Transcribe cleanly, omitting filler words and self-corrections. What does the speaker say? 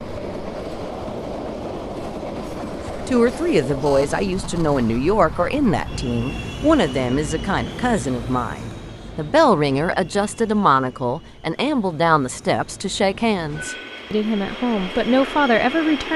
2 or 3 of the boys I used to know in New York are in that team. One of them is a kind of cousin of mine. The bell ringer adjusted a monocle and ambled down the steps to shake hands. Him at home, but no father ever returned.